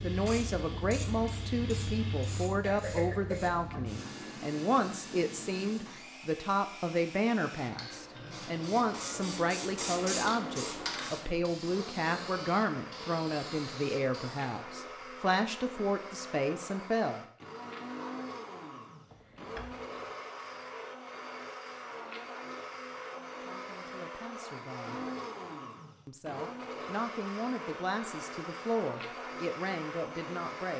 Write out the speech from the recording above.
The noise of a great multitude of people poured up over the balcony, and once it seemed the top of a banner passed, and once some brightly colored object, a pale blue cap or garment thrown up into the air perhaps, flashed athwart the space and fell. Until a passerby himself, knocking one of the glasses to the floor. It rang but did not break.